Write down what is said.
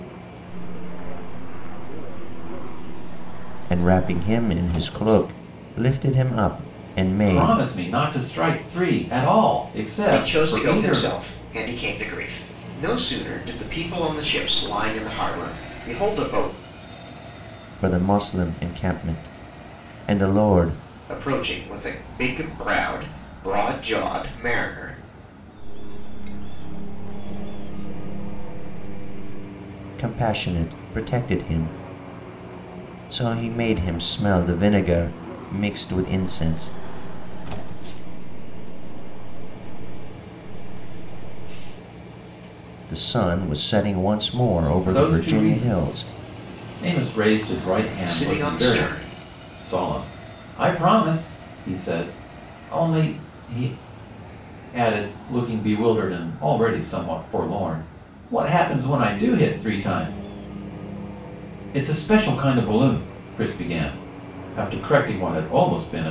and wrapping him in his cloak, lifted him up and made... Promise me not to strike 3 at all, except... He chose to go himself, and he came to grief. No sooner did the people on the ships lying in the harbor behold a boat for the Moslem encampment, and the Lord approaching with a big-browed, broad-jawed mariner. Compassionate protected him. So he made him smell the vinegar mixed with incense. The sun was setting once more over the Virginia hills. Amos raised his right hand, sitting on the stern, solemn. I promise, he said. Only, he added, looking bewildered and already somewhat forlorn, what happens when I do hit 3 times? It's a special kind of balloon, Chris began, after correcting what had almost been